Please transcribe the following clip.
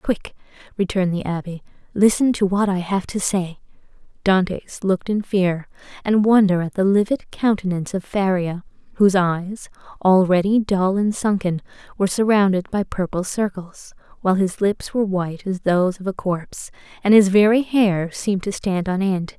"Quick," returned the abbé, "listen to what I have to say." Dantes looked in fear and wonder at the livid countenance of Faria, whose eyes, already dull and sunken, were surrounded by purple circles, while his lips were white as those of a corpse, and his very hair seemed to stand on end,